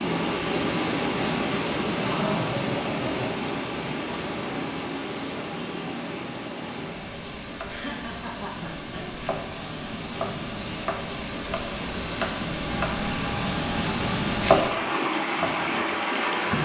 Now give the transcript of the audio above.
(no speech)